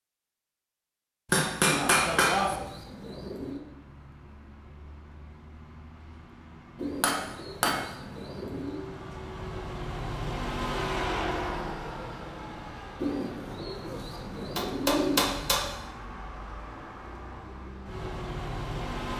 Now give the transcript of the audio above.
(no speech)